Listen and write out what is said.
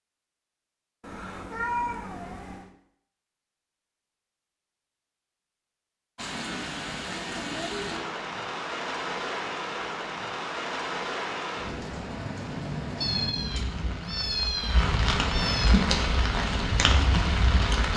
(no speech)